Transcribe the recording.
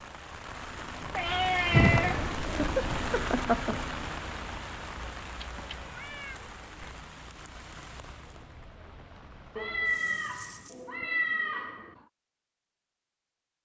(no speech)